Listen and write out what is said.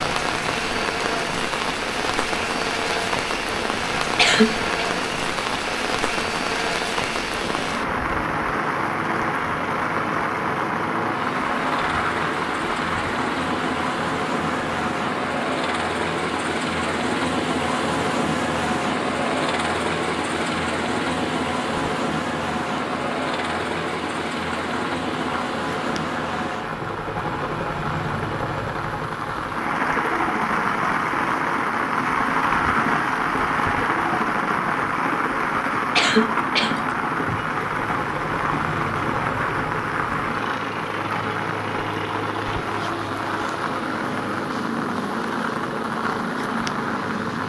(no speech)